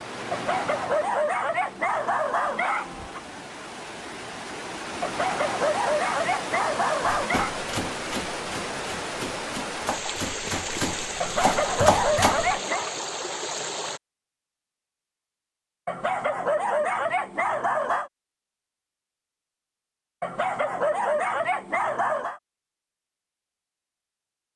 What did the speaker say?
(no speech)